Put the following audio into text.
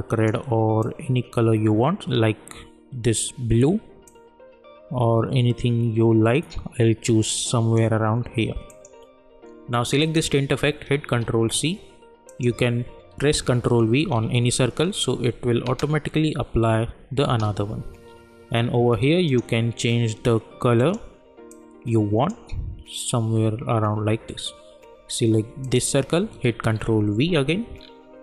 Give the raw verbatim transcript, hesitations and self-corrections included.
red or any color you want, like this blue or anything you like. I'll choose somewhere around here. Now select this tint effect, hit control C. You can press control V on any circle, so it will automatically apply the another one. And over here you can change the color you want somewhere around like this. Select this circle, hit control V again.